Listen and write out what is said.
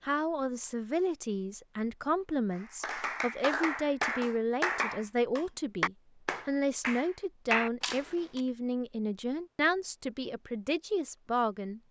How are the civilities and compliments of every day to be related as they ought to be, unless noted down every evening in a journal? Announced to be a prodigious bargain,